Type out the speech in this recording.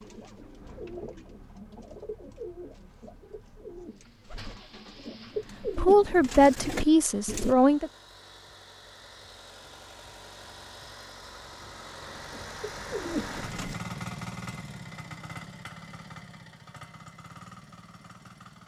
Pulled her bed to pieces, throwing the